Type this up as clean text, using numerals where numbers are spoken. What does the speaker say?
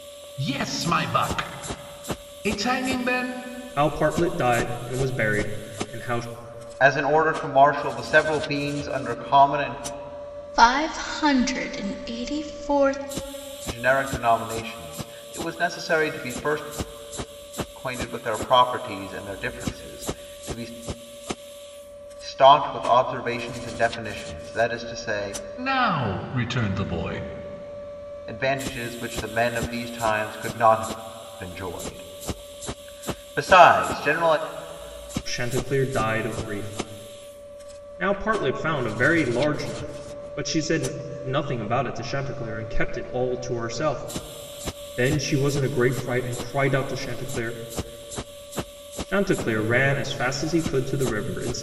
Yes, my buck. It's hanging, Ben? How Partlet died and was buried, and how... As an order to marshal the several beings under common and 584 generic denominations, it was necessary to be first acquainted with their properties and their differences, to be stocked with observations and definitions, that is to say... Now, returned the boy. Advantages which the men of these times could not have enjoyed. Besides, General Chanticleer died of grief. Now Partlet found a very large knife, but she said nothing about it to Chanticleer and kept it all to herself. Then she was in a great fright and cried out to Chanticleer. Chanticleer ran as fast as he could to the river and